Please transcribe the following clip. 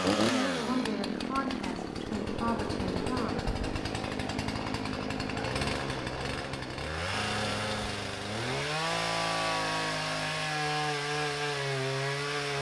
wonder the contrast between poverty and power.